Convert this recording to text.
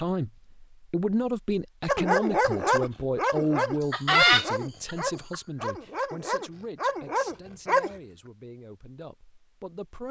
time. It would not have been economical to employ old-world methods of intensive husbandry when such rich, extensive areas were being opened up. But the